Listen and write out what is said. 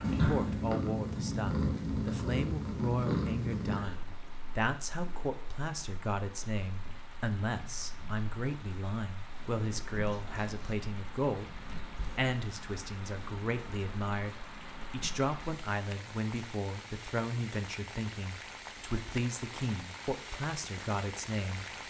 Court all wore the stuff, the flame of royal anger dying. That's how court plaster got its name, unless I'm greatly lying. Well, his grill has a plating of gold, and his twistings are greatly admired. Each drop one eyelid when before the throne he ventured thinking 'twould please the king. Court plaster got its name,